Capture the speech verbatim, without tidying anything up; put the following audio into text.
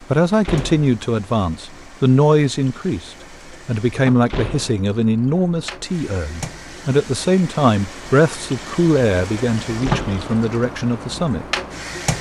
But as I continued to advance, the noise increased, and became like the hissing of an enormous tea urn, and at the same time breaths of cool air began to reach me from the direction of the summit.